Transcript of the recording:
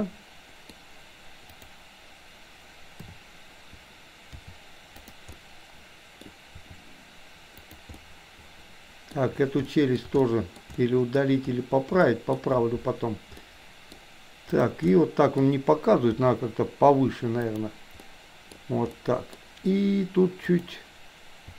Так, эту челюсть тоже или удалить, или поправить. Поправлю потом. Так, и вот так он не показывает. Надо как-то повыше, наверное. Вот так. И тут чуть